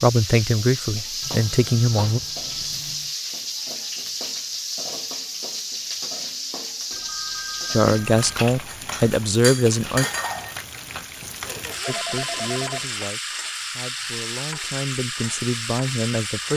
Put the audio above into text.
Robin thanked him gratefully, and taking him onward, Jar Gascon had observed as an artist. The first years of his life had for a long time been considered by him as the first